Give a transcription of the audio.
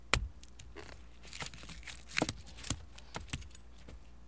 (no speech)